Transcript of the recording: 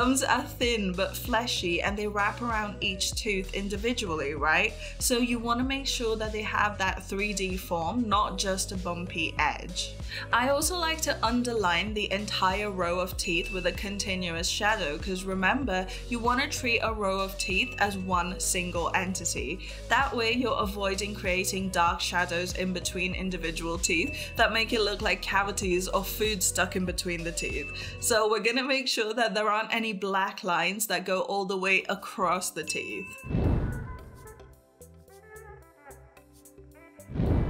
Gums are thin but fleshy and they wrap around each tooth individually, right? So you want to make sure that they have that 3D form, not just a bumpy edge. I also like to underline the entire row of teeth with a continuous shadow, because remember, you want to treat a row of teeth as one single entity. That way you're avoiding creating dark shadows in between individual teeth that make it look like cavities or food stuck in between the teeth. So we're gonna make sure that there aren't any black lines that go all the way across the teeth.